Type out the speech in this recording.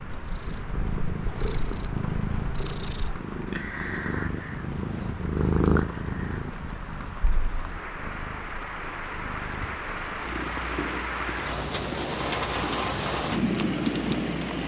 (no speech)